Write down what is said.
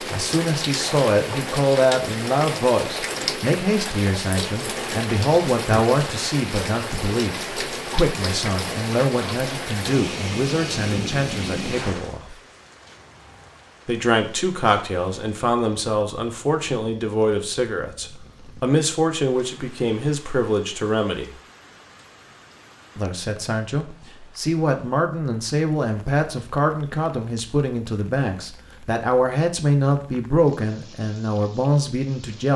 As soon as he saw it, he called out in a loud voice, "Make haste here, Sancho, and behold what thou art to see but not to believe. Quick, my son, and learn what magic can do, and wizards and enchanters are capable of." They drank 2 cocktails and found themselves unfortunately devoid of cigarettes, a misfortune which it became his privilege to remedy. Thus said Sancho, "See what marten and sable and pads of carton cotton he's putting into the bags, that our heads may not be broken and our bones beaten to jelly."